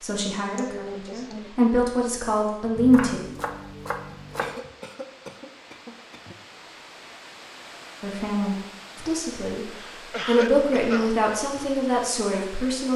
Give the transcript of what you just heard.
So she hired a carpenter and built what is called a lean-to. Her family, discipline, and a book written without something of that sort of personal